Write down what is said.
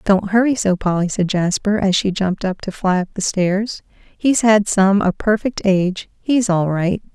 "Don't hurry so, Polly," said Jasper, as she jumped up to fly up the stairs. "He's had some a perfect age. He's all right."